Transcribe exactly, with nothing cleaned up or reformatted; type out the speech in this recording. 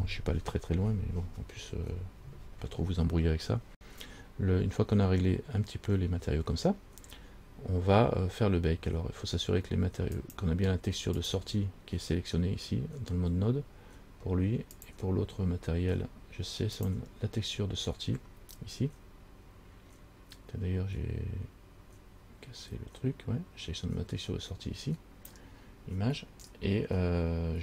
Je suis pas allé très très loin, mais bon, en plus, euh, pas trop vous embrouiller avec ça. Le, une fois qu'on a réglé un petit peu les matériaux comme ça, on va euh, faire le bake. Alors il faut s'assurer que les matériaux, qu'on a bien la texture de sortie qui est sélectionnée ici dans le mode node pour lui, et pour l'autre matériel, je sélectionne la texture de sortie ici. D'ailleurs j'ai cassé le truc, ouais, je sélectionne ma texture de sortie ici, image, et euh,